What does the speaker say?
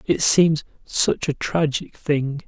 It seems such a tragic thing.